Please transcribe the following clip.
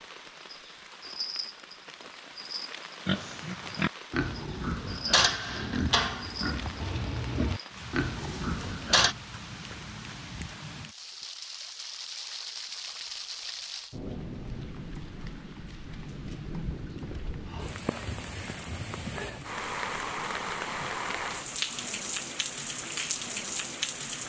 (no speech)